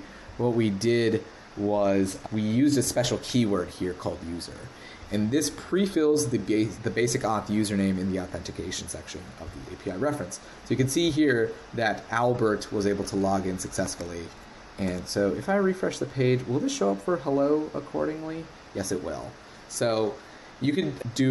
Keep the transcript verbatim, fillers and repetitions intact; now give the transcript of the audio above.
what we did was we used a special keyword here called user. And this pre-fills the, base, the basic auth username in the authentication section of the A P I reference. So you can see here that Albert was able to log in successfully. And so if I refresh the page, will this show up for hello accordingly? Yes, it will. So you can do